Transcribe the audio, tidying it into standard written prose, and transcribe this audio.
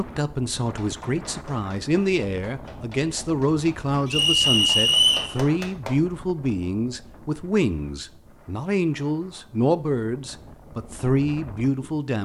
Looked up and saw to his great surprise, in the air, against the rosy clouds of the sunset, 3 beautiful beings with wings, not angels nor birds, but 3 beautiful dammels.